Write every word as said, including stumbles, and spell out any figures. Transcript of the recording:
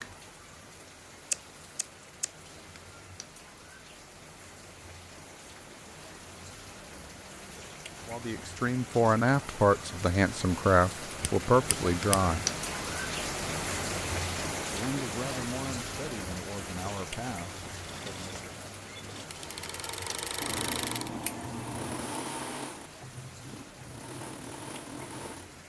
While the extreme fore and aft parts of the handsome craft were perfectly dry. The wind was rather more unsteady than it was an hour past.